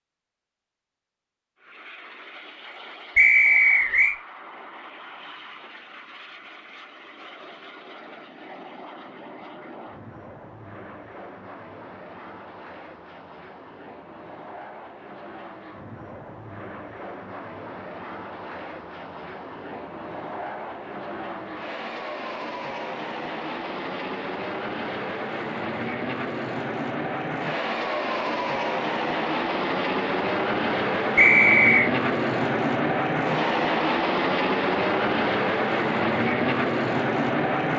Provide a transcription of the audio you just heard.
(no speech)